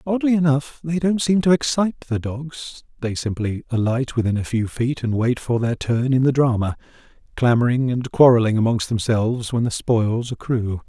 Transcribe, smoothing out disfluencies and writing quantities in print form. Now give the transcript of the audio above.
Oddly enough, they don't seem to excite the dogs. They simply alight within a few feet and wait for their turn in the drama, clamouring and quarrelling amongst themselves when the spoils accrue.